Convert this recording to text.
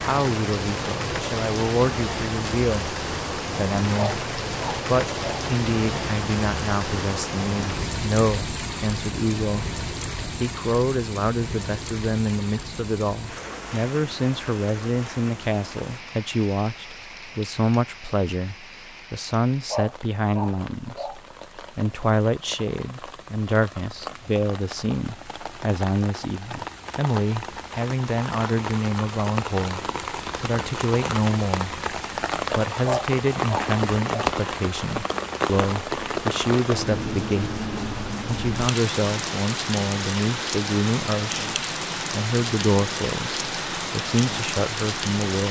How, Ludovico, shall I reward you for your zeal? Said Emily. But, indeed, I do not now possess the means. No, answered Ugo. He crowed as loud as the best of them in the midst of it all. Never since her residence in the castle had she watched, with so much pleasure, the sun set behind the mountains, and twilight shade and darkness veil the scene, as on this evening. Emily, having then uttered the name of Valancourt, could articulate no more, but hesitated in trembling expectation. Lo! he shewed the step of the gate, and she found herself once more beneath the gloomy arch, and heard the door close, that seemed to shut her from the world.